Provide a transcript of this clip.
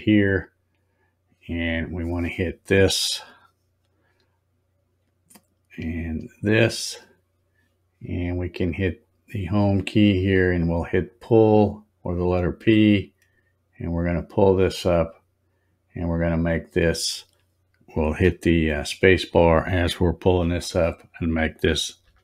here, and we want to hit this and this, and we can hit the home key here, and we'll hit pull or the letter P, and we're going to pull this up, and we're going to make this, we'll hit the space bar as we're pulling this up and make this